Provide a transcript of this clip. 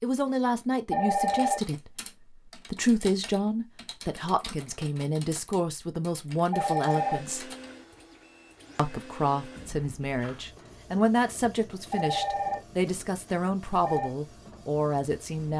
It was only last night that you suggested it. The truth is, John, that Hopkins came in and discoursed with the most wonderful eloquence. Talk of Crofts and his marriage, and when that subject was finished, they discussed their own probable, or as it seemed now,